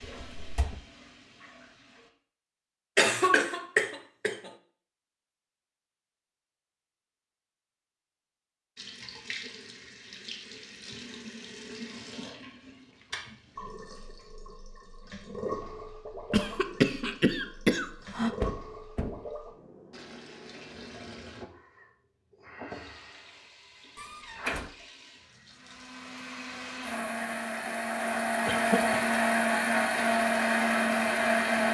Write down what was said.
(no speech)